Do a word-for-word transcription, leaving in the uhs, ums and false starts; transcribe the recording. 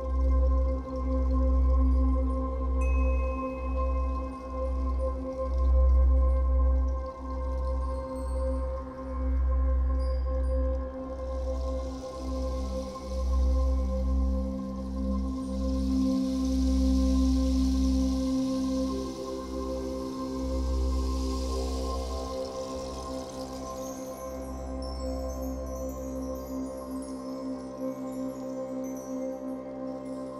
(no speech)